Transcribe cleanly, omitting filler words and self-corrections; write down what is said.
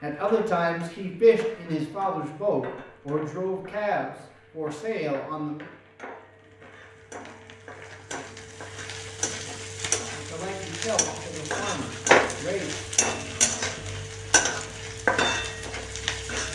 At other times he fished in his father's boat or drove calves for sale on the land himself to the farmer. Raised